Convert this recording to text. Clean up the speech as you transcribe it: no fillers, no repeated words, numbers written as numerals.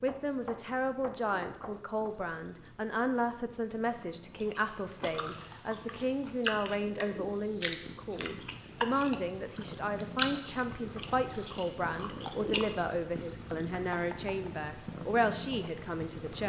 With them was a terrible giant called Colbrand, and Anlaf had sent a message to King Athelstane, as the king who now reigned over all England was called, demanding that he should either find a champion to fight with Colbrand or deliver over his in her narrow chamber, or else she had come into the church.